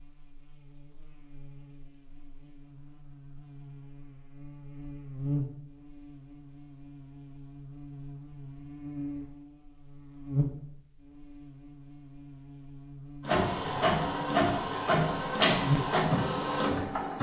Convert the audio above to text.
(no speech)